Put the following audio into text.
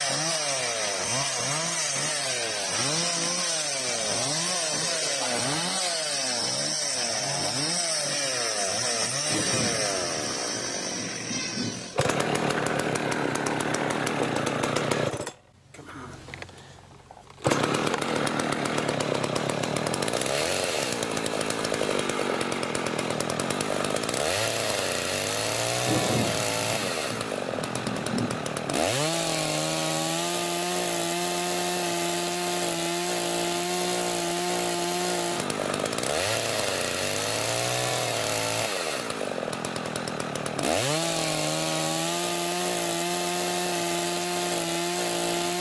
(no speech)